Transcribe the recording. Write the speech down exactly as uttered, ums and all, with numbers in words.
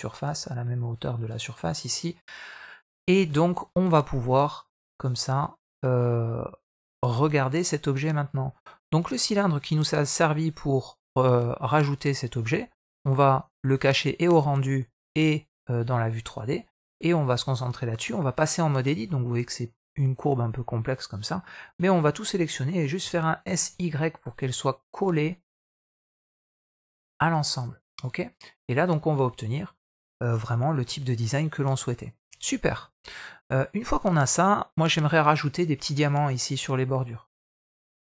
surface, à la même hauteur de la surface ici. Et donc on va pouvoir comme ça euh, regarder cet objet maintenant. Donc le cylindre qui nous a servi pour euh, rajouter cet objet, on va le cacher et au rendu et euh, dans la vue trois D, et on va se concentrer là-dessus. On va passer en mode edit, donc vous voyez que c'est une courbe un peu complexe comme ça, mais on va tout sélectionner et juste faire un S Y pour qu'elle soit collée à l'ensemble. Ok, et là donc on va obtenir euh, vraiment le type de design que l'on souhaitait. Super. Euh, une fois qu'on a ça, moi j'aimerais rajouter des petits diamants ici sur les bordures.